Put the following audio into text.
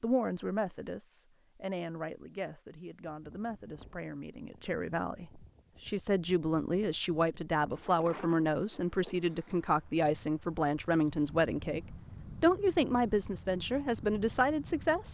The Warrens were Methodists, and Anne rightly guessed that he had gone to the Methodist prayer meeting at Cherry Valley. She said jubilantly, as she wiped a dab of flour from her nose and proceeded to concoct the icing for Blanche Remington's wedding cake. "Don't you think my business venture has been a decided success?